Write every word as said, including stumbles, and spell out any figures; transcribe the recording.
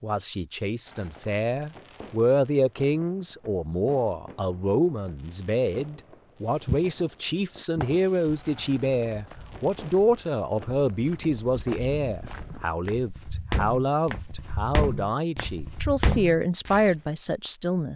Was she chaste and fair? Worthy a king's, or more a Roman's bed? What race of chiefs and heroes did she bear? What daughter of her beauties was the heir? How lived, how loved, how died she? Natural fear inspired by such stillness.